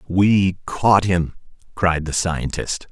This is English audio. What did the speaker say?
"We caught him!" cried the scientist.